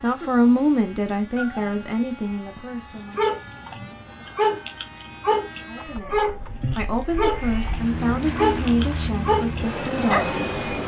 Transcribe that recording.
Not for a moment did I think there was anything in the purse till I opened the purse and found it contained a check for $50.